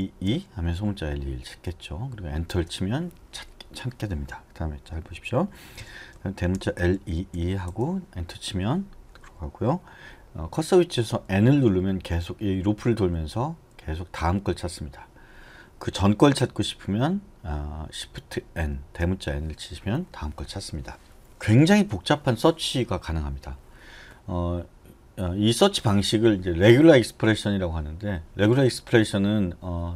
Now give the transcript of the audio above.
2 하면 소문자 1, 2, 1 찾겠죠. 그리고 엔터를 치면 찾게 됩니다. 그 다음에 잘 보십시오. 대문자 L, 2, 2 하고 엔터 치면 들어가고요. 커서 위치에서 N을 누르면 계속 이 루프를 돌면서 계속 다음 걸 찾습니다. 그 전 걸 찾고 싶으면 Shift N, 대문자 N을 치시면 다음 걸 찾습니다. 굉장히 복잡한 서치가 가능합니다. 이 서치 방식을 이제 레귤러 익스프레션이라고 하는데, 레귤러 익스프레션은